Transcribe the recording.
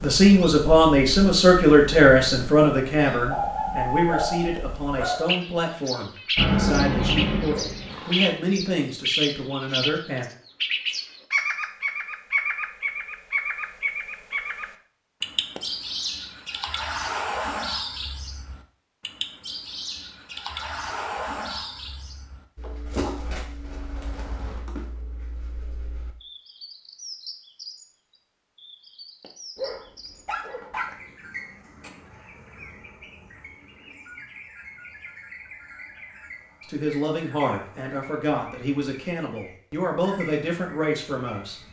The scene was upon the semicircular terrace in front of the cavern, and we were seated upon a stone platform beside the chief portal. We had many things to say to one another, and to his loving heart, and I forgot that he was a cannibal. You are both of a different race from us.